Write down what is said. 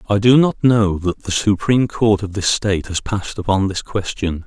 I do not know that the Supreme Court of this state has passed upon this question.